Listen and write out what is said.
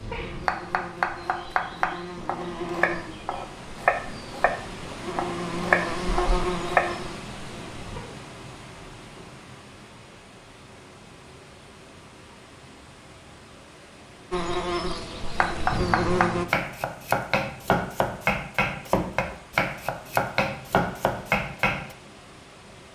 (no speech)